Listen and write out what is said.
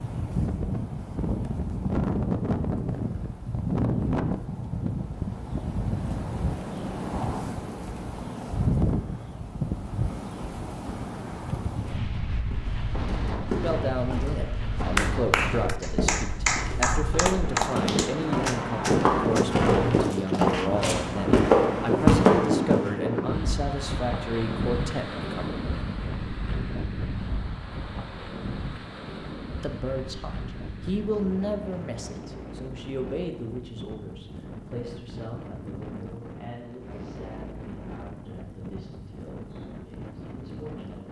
Belt down and in on the cloak dropped at his feet. After failing to find any young couple corresponding to young Rawl and Nettie, I presently discovered an unsatisfactory quartet couple. The bird's heart. He will never miss it. So she obeyed the witch's orders, placed herself at the window, and looked sadly out at the distant hills. It was fortunate